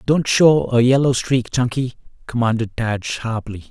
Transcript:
"Don't show a yellow streak, Chunky," commanded Tad sharply.